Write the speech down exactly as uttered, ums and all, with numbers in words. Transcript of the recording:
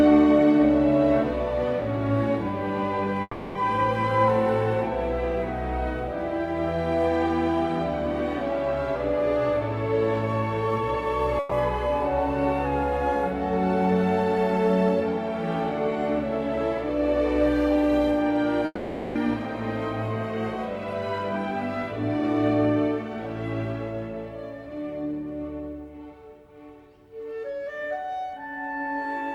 (no speech)